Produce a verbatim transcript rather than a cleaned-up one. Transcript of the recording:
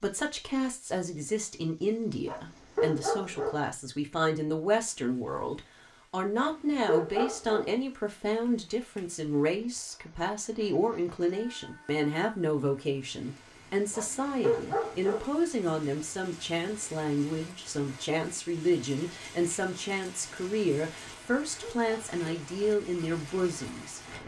But such castes as exist in India and the social classes we find in the Western world are not now based on any profound difference in race, capacity, or inclination. Men have no vocation, and society, in imposing on them some chance language, some chance religion, and some chance career, first plants an ideal in their bosoms,